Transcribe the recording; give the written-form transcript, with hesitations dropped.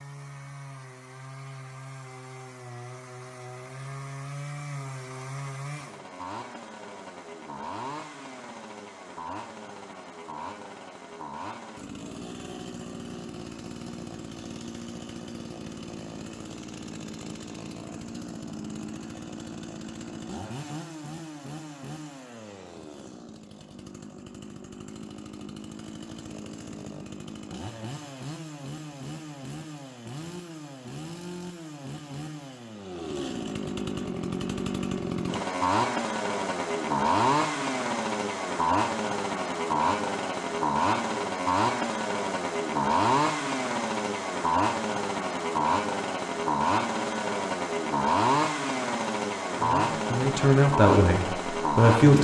Turn out that way, but I feel